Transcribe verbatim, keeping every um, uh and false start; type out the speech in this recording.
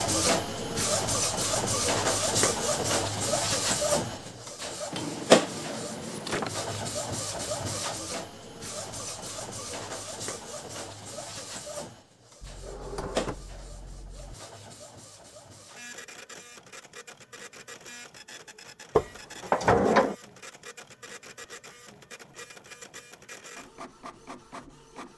(no speech)